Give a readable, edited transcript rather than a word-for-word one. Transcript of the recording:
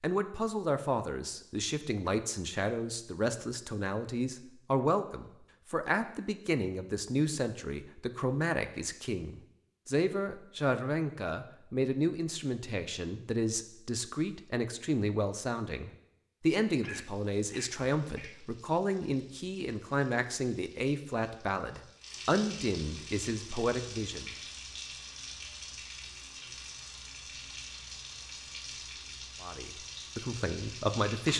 And what puzzled our fathers, the shifting lights and shadows, the restless tonalities, are welcome. For at the beginning of this new century, the chromatic is king. Xaver Scharwenka made a new instrumentation that is discreet and extremely well-sounding. The ending of this polonaise is triumphant, recalling in key and climaxing the A-flat ballad. Undimmed is his poetic vision. Body, the complaint of my deficiency.